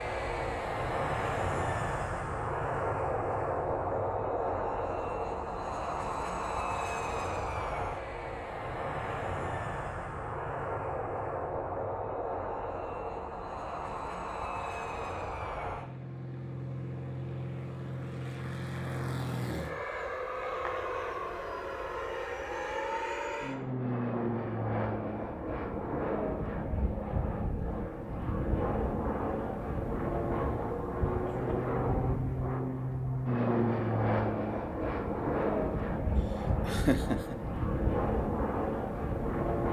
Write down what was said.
(no speech)